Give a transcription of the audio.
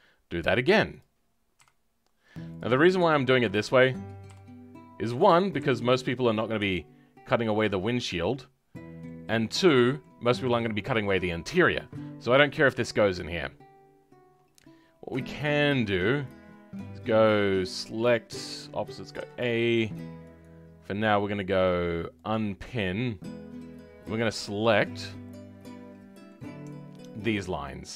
Do that again. Now the reason why I'm doing it this way is 1, because most people are not going to be cutting away the windshield, and 2, most people aren't going to be cutting away the interior. So I don't care if this goes in here. What we can do is go select opposites, go A. For now we're going to go unpin. We're going to select these lines.